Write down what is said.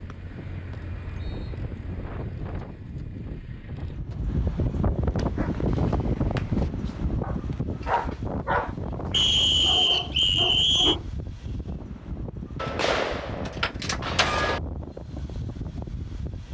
(no speech)